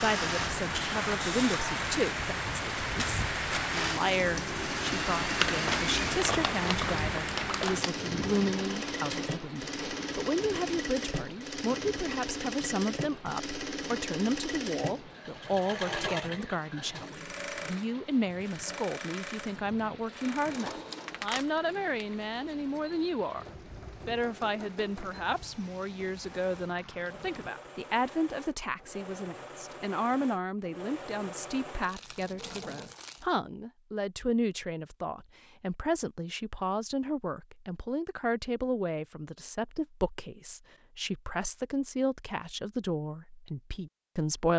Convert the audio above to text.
driver would have said to cover up the window seat, too, if that was the case. Liar, she thought again as she kissed her carriage driver, who was looking gloomily out of the window. But when you have your bridge party, won't you perhaps cover some of them up, or turn them to the wall? We'll all work together in the garden, shall we? And you and Mary must scold me if you think I'm not working hard enough. I'm not a marrying man any more than you are. Better if I had been, perhaps, more years ago than I care to think about. The advent of the taxi was announced, and arm in arm they limped down the steep path together to the road. Hung led to a new train of thought, and presently she paused in her work, and pulling the card table away from the deceptive bookcase, she pressed the concealed catch of the door and peeked and spoiled